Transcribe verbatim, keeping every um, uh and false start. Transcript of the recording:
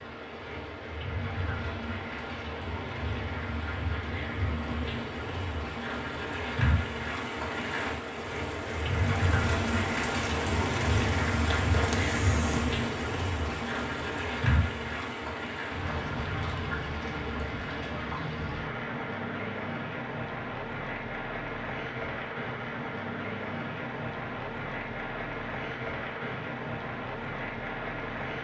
(no speech)